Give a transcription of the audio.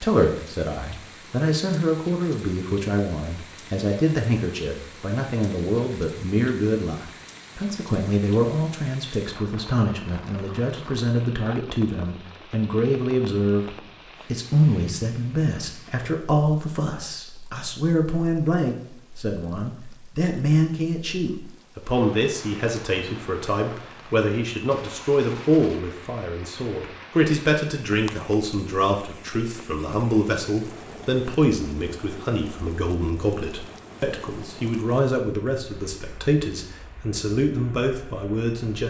"Tell her," said I, "that I sent her a quarter of beef which I wanted, as I did the handkerchief, by nothing in the world but mere good luck." Consequently they were all transfixed with astonishment when the judge presented the target to them, and gravely observed, "It's only second best, after all the fuss." "I swear point blank," said one, "that man can't shoot." Upon this he hesitated for a time whether he should not destroy them all with fire and sword; for it is better to drink a wholesome draught of truth from the humble vessel than poison mixed with honey from a golden goblet. Spectacles, he would rise up with the rest of the spectators and salute them both by words and gestures.